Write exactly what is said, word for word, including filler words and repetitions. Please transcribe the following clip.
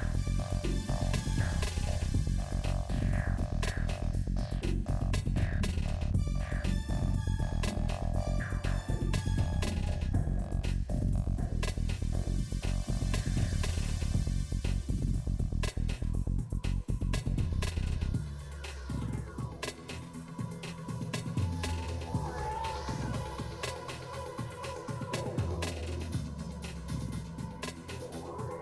(no speech)